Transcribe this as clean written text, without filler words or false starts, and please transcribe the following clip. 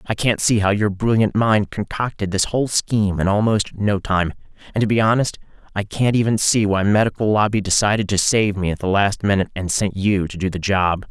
I can't see how your brilliant mind concocted this whole scheme in almost no time. And to be honest, I can't even see why Medical Lobby decided to save me at the last minute and sent you to do the job.